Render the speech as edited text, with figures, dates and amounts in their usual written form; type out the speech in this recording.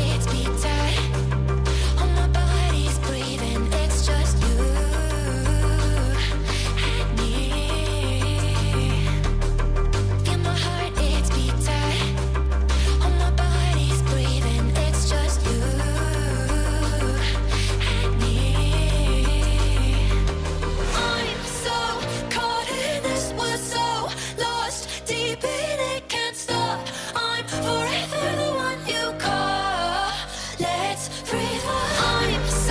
(no speech)